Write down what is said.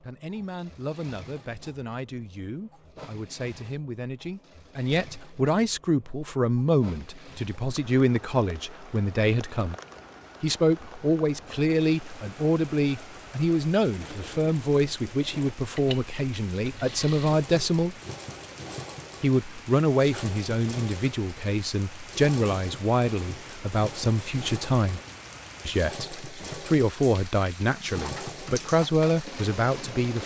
"Can any man love another better than I do you?" I would say to him with energy. And yet would I scruple for a moment to deposit you in the college when the day had come? He spoke always clearly and audibly, and he was known for the firm voice with which he would perform occasionally at some of our decimal. He would run away from his own individual case and generalise widely about some future time. As yet 3 or 4 had died naturally, but Crasweller was about to be the